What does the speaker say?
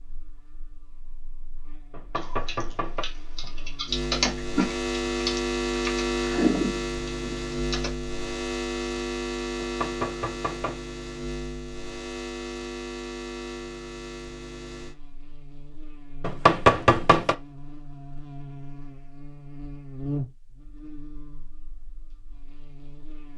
(no speech)